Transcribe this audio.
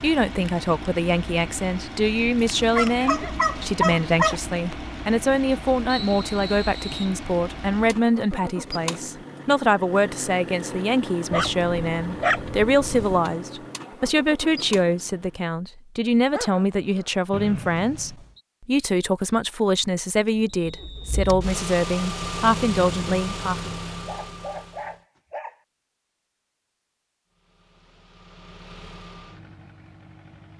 "You don't think I talk with a Yankee accent, do you, Miss Shirley, ma'am?" she demanded anxiously. "And it's only a fortnight more till I go back to Kingsport and Redmond and Patty's Place. Not that I've a word to say against the Yankees, Miss Shirley, ma'am. They're real civilised." "Monsieur Bertuccio," said the Count, "did you never tell me that you had travelled in France?" "You two talk as much foolishness as ever you did," said old Mrs. Irving, half indulgently, half...